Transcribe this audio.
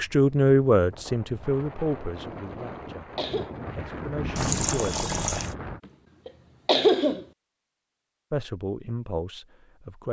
extraordinary words seemed to fill the paupers with rapture. Exclamations of joy from the irascible impulse of